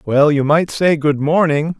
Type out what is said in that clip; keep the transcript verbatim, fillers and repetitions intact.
Well, you might say good morning.